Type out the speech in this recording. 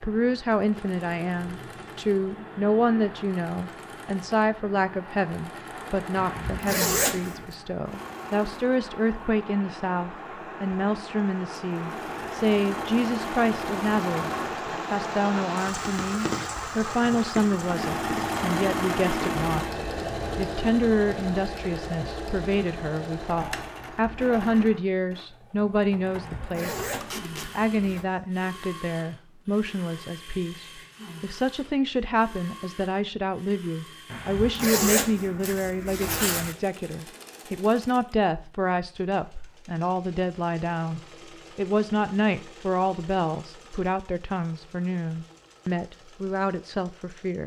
Peruse how infinite I am, to no one that you know, and sigh for lack of heaven, but not for heaven's creeds bestow. Thou stirrest earthquake in the south, and maelstrom in the sea. Say, Jesus Christ of Nazareth, hast thou no arm for me? Her final summer was it, and yet we guessed it not. If tenderer industriousness pervaded her, we thought. After 100 years, nobody knows the place. Agony that enacted there, motionless as peace. If such a thing should happen as that I should outlive you, I wish you would make me your literary legatee and executor. It was not death, for I stood up, and all the dead lie down. It was not night, for all the bells put out their tongues for noon. Met, blew out itself for fear.